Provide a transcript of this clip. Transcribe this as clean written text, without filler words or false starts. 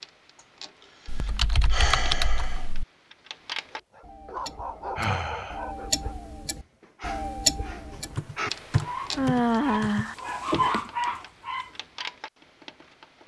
(no speech)